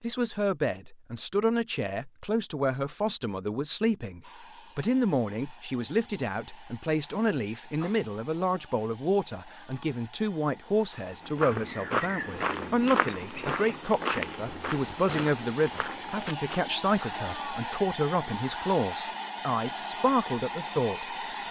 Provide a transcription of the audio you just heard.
This was her bed, and stood on a chair close to where her foster mother was sleeping. But in the morning she was lifted out and placed on a leaf in the middle of a large bowl of water and given 2 white horsehairs to row herself about with. Unluckily, a great cockchafer, who was buzzing over the river, happened to catch sight of her and caught her up in his claws. Eyes sparkled at the thought.